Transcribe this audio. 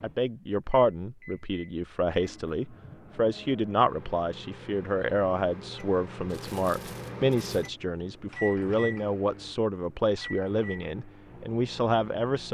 "I beg your pardon," repeated Euphra hastily, for as Hugh did not reply, she feared her arrow had swerved from its mark. "Many such journeys before we really know what sort of a place we are living in, and we shall have ever so